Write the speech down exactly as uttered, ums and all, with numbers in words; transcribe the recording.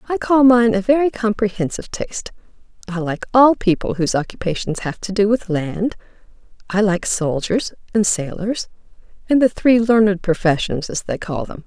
I call mine a very comprehensive taste. I like all people whose occupations have to do with land. I like soldiers and sailors, and the three learned professions, as they call them.